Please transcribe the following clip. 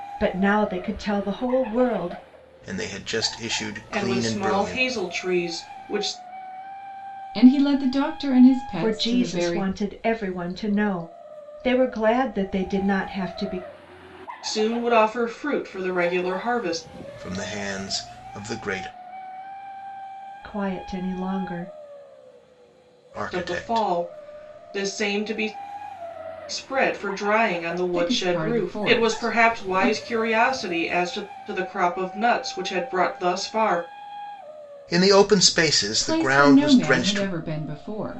But now they could tell the whole world. And they had just issued clean and small hazel trees, which... And he led the doctor and his pets for Jesus wanted everyone to know. They were glad that they did not have to be... Soon would offer fruit for the regular harvest. From the hands of the great... Quiet any longer. Architect. But the fall, this same to be spread for drying on the woodshed roof. It was perhaps wise curiosity as to the crop of nuts which had brought thus far. In the open spaces, the ground was drenched. Had ever been before.